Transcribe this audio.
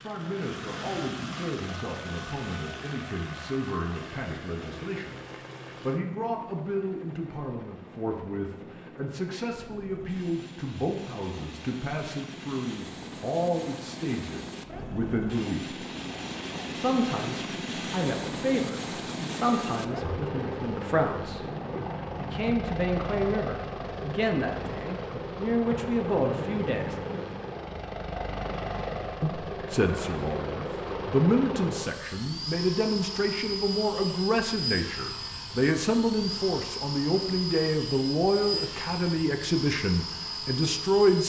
5 minutes for always declared himself an opponent of anything silvering with panic legislation. But he brought a bill into Parliament forthwith and successfully appealed to both houses to pass it through all its stages within the week. Sometimes I met with favor, and sometimes with nothing but frowns. We came to Banquet River again that day, near which we abode a few days, said Sir Lulworth. The militant section made a demonstration of a more aggressive nature. They assembled in force on the opening day of the Royal Academy exhibition and destroyed